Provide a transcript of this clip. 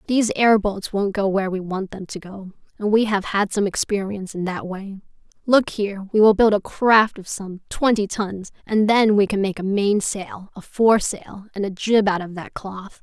these airboats won't go where we want them to go, and we have had some experience in that way. Look here, we will build a craft of some 20 tons, and then we can make a mainsail, a foresail, and a jib out of that cloth.